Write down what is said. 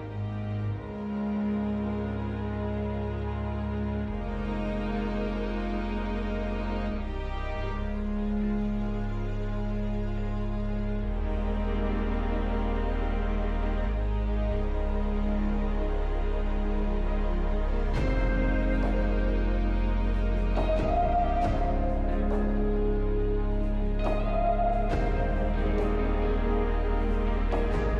(no speech)